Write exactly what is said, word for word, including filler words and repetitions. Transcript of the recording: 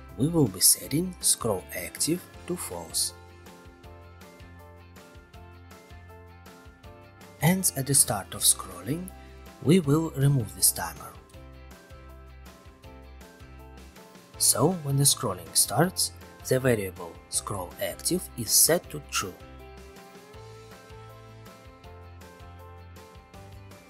we will be setting scroll active to false. And at the start of scrolling, we will remove this timer. So when the scrolling starts, the variable scroll active is set to true.